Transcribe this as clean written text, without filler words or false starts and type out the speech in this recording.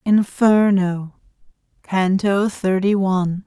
Inferno, Canto 31.